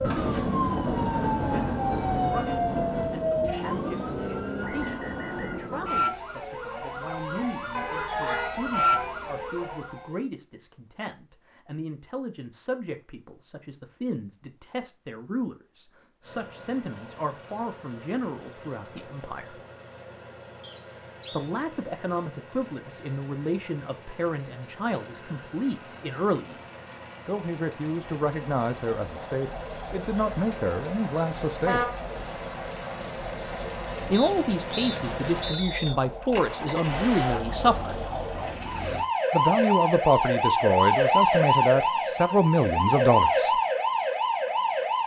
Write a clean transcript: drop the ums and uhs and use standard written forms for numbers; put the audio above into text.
How differently would it be if travelers testified that while many actual student bodies are filled with the greatest discontent, and the intelligent subject peoples, such as the Finns, detest their rulers, such sentiments are far from general throughout the empire. The lack of economic equivalence in the relation of parent and child is complete in early. Though he refused to recognize her as a state, it did not make her any less a state. In all these cases, the distribution by force is unwillingly suffered. The value of the property destroyed is estimated at several millions of dollars.